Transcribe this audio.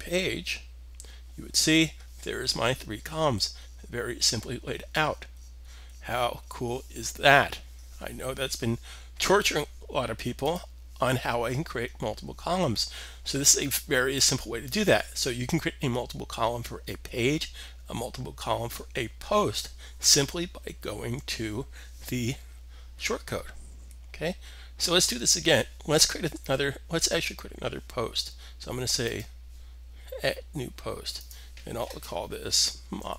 page, you would see there's my 3 columns very simply laid out. How cool is that? I know that's been torturing a lot of people on how I can create multiple columns. So this is a very simple way to do that. So you can create a multiple column for a page, a multiple column for a post, simply by going to the shortcode. Okay, so let's do this again. Let's actually create another post. So I'm going to say add new post, and I'll call this